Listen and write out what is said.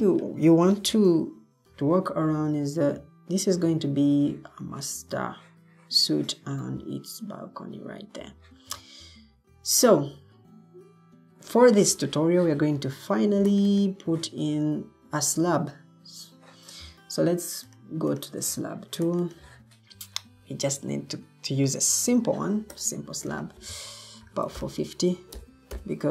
you want to work around is that this is going to be a master suite and its balcony right there. So for this tutorial, we're going to finally put in a slab. So let's go to the slab tool. We just need to use a simple one, simple slab, about 450, because